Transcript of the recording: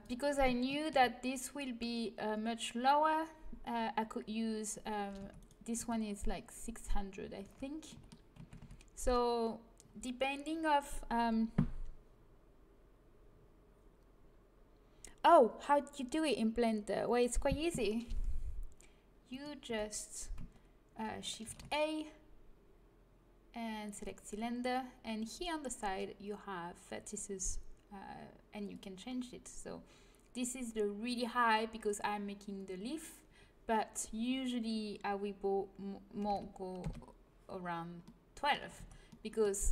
Because I knew that this will be much lower, I could use this one is like 600, I think. So depending of oh, how do you do it in Blender? Well, it's quite easy. You just Shift A and select cylinder, and here on the side you have vertices, and you can change it. So this is the really high because I'm making the leaf, but usually I will more go around 12 because